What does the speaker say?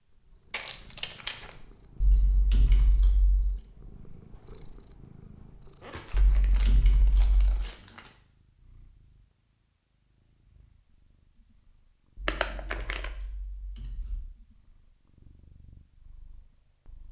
(no speech)